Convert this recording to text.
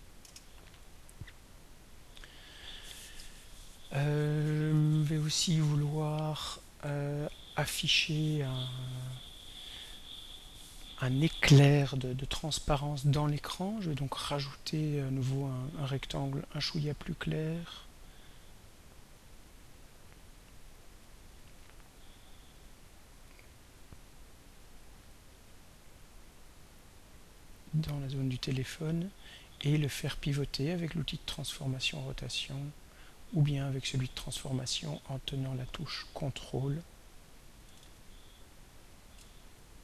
Je vais aussi vouloir afficher un éclair de transparence dans l'écran. Je vais donc rajouter à nouveau un rectangle un chouïa plus clair. Dans la zone du téléphone et le faire pivoter avec l'outil de transformation rotation ou bien avec celui de transformation en tenant la touche CTRL.